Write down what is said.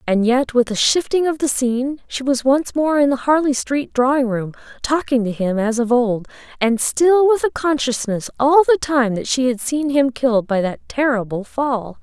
And yet, with a shifting of the scene, she was once more in the Harley Street drawing-room, talking to him as of old, and still with a consciousness all the time that she had seen him killed by that terrible fall.